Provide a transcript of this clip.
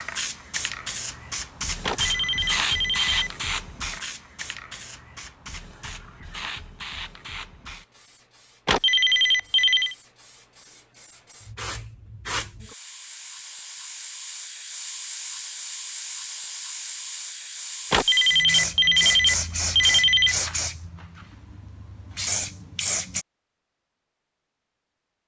(no speech)